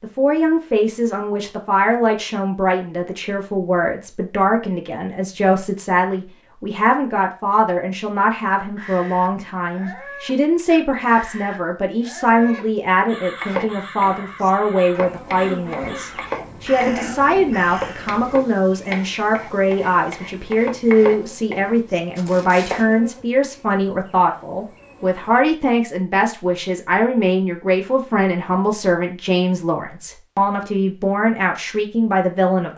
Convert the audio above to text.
The 4 young faces on which the firelight shone brightened at the cheerful words, but darkened again as Jo said sadly, "We haven't got father, and shall not have him for a long time." She didn't say perhaps never, but each silently added it, thinking of father far away where the fighting was. She had a decided mouth, a comical nose, and sharp gray eyes which appeared to see everything and were by turns fierce, funny, or thoughtful. With hearty thanks and best wishes, I remain your grateful friend and humble servant, James Lawrence. Small enough to be borne out shrieking by the villain of